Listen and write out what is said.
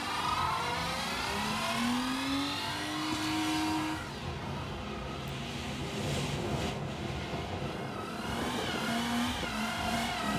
(no speech)